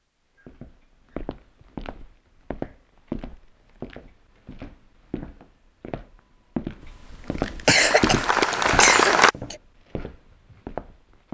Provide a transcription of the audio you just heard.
(no speech)